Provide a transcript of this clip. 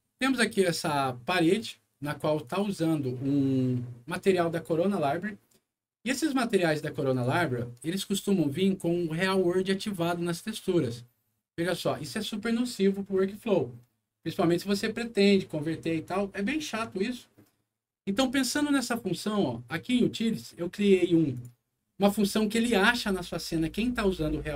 Temos aqui essa parede, na qual está usando um material da Corona Library. E esses materiais da Corona Library, eles costumam vir com o Real World ativado nas texturas. Veja só, isso é super nocivo para o workflow. Principalmente se você pretende converter e tal. É bem chato isso. Então, pensando nessa função, ó, aqui em Utilities, eu criei uma função que ele acha na sua cena quem está usando o Real